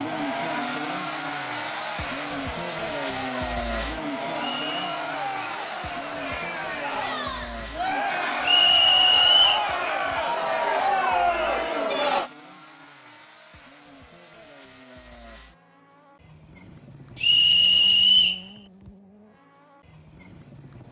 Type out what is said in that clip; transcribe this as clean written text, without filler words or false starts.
(no speech)